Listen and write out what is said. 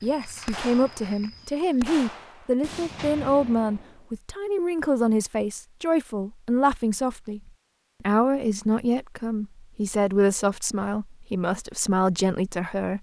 Yes, he came up to him. To him, he, the little thin old man, with tiny wrinkles on his face, joyful and laughing softly. "Hour is not yet come," he said with a soft smile. He must have smiled gently to her,